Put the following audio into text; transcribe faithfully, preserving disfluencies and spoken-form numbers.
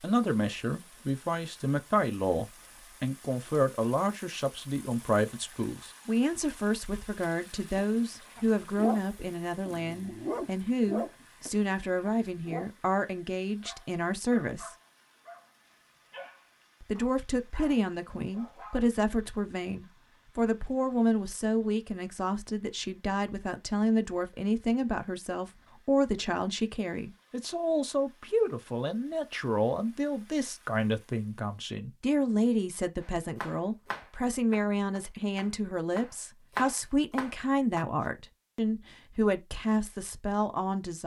Another measure revised the Mackay Law and conferred a larger subsidy on private schools. We answer first with regard to those who have grown up in another land and who, soon after arriving here, are engaged in our service. The dwarf took pity on the queen, but his efforts were vain, for the poor woman was so weak and exhausted that she died without telling the dwarf anything about herself or the child she carried. It's all so beautiful and natural until this kind of thing comes in. Dear lady, said the peasant girl, pressing Mariana's hand to her lips, how sweet and kind thou art, who had cast the spell on desire.